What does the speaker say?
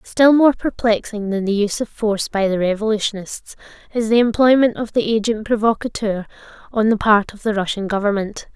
Still more perplexing than the use of force by the revolutionists is the employment of the agent provocateur on the part of the Russian government.